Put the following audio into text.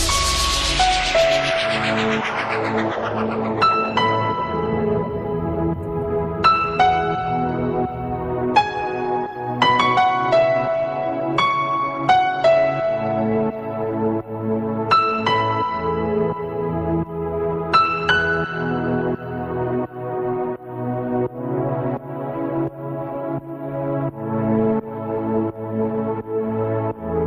(no speech)